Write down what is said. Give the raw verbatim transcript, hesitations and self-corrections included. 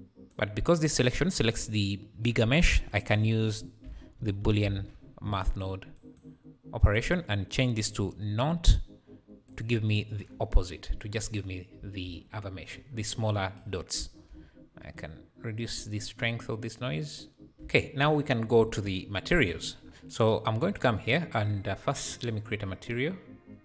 But because this selection selects the bigger mesh, I can use the Boolean math node operation and change this to not to give me the opposite, to just give me the other mesh, the smaller dots. I can reduce the strength of this noise. Okay, now we can go to the materials. So I'm going to come here and uh, first let me create a material.